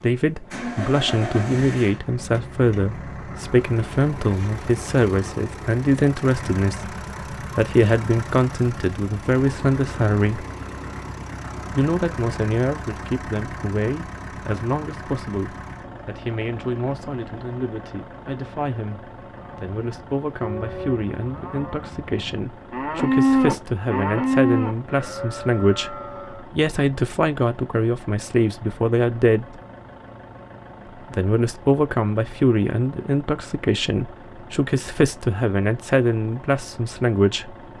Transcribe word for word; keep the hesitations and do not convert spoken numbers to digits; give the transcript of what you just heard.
David, blushing to humiliate himself further, spake in a firm tone of his services and disinterestedness, that he had been contented with a very slender salary. "You know that Monseigneur will keep them away as long as possible, that he may enjoy more solitude and liberty. I defy him." Then Willis, overcome by fury and intoxication, shook his fist to heaven and said in blasphemous language, "Yes, I defy God to carry off my slaves before they are dead." Then Willis, overcome by fury and intoxication, shook his fist to heaven and said in blasphemous language,